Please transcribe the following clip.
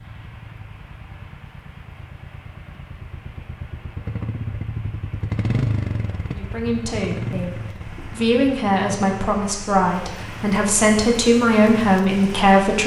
Bringing to viewing her as my promised bride, and have sent her to my own home in the care of a